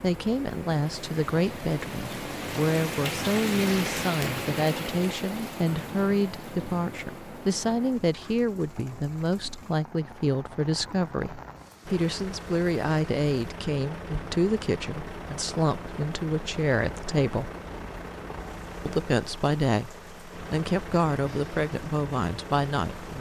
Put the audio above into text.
They came at last to the great bedroom, where were so many signs of agitation and hurried departure. Deciding that here would be the most likely field for discovery, Peterson's bleary-eyed aide came into the kitchen and slumped into a chair at the table. The fence by day, and kept guard over the pregnant bovines by night.